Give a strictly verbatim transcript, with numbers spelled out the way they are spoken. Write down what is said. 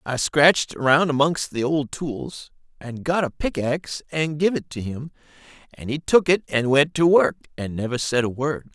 I scratched around amongst the old tools and got a pickaxe and give it to him, and he took it and went to work and never said a word.